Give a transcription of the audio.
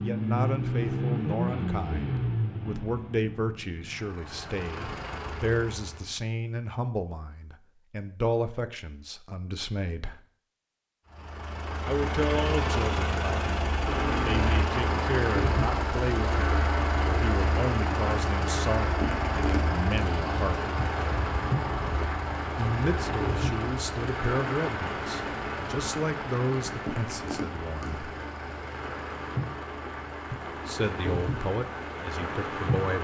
yet not unfaithful nor unkind, with workday virtues surely stayed. Theirs is the sane and humble mind, and dull affections undismayed. I would tell all children, they may take care and not play with him, for he will only cause them sorrow and many a heartache. In the midst of the shoes stood a pair of red ones, just like those the princess had worn. Said the old poet, as he took the boy